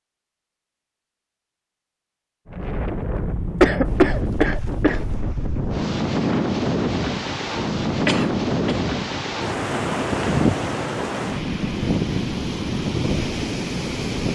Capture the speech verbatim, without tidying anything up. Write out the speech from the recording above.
(no speech)